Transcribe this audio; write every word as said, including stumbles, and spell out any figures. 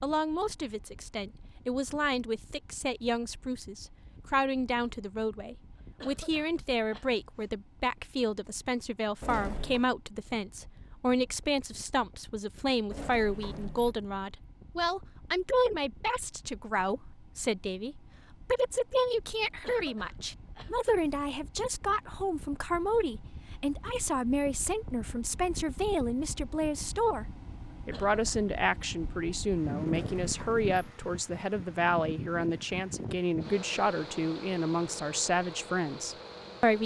Along most of its extent, it was lined with thick-set young spruces, crowding down to the roadway, with here and there a break where the back field of a Spencervale farm came out to the fence, or an expanse of stumps was aflame with fireweed and goldenrod. "Well, I'm doing my best to grow," said Davy, "but it's a thing you can't hurry much. Mother and I have just got home from Carmody, and I saw Mary Sentner from Spencervale in Mister Blair's store." It brought us into action pretty soon, though, making us hurry up towards the head of the valley here on the chance of getting a good shot or two in amongst our savage friends.